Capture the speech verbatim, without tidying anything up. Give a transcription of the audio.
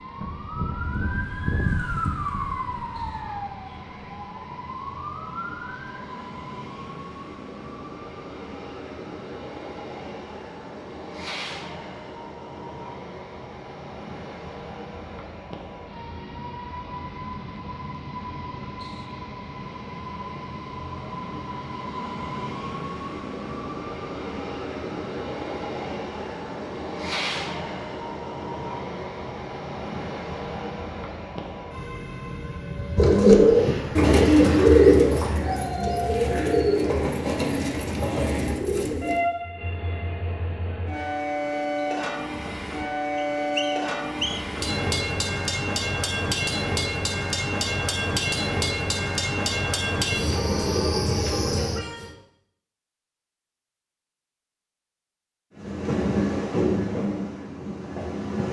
(no speech)